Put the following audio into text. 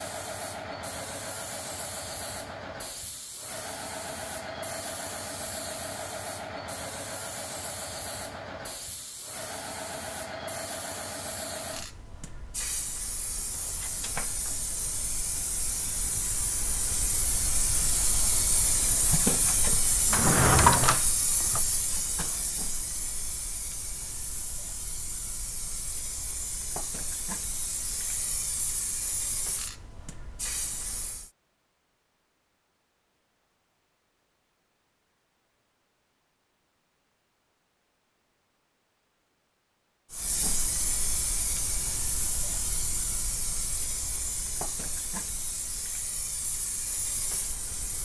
(no speech)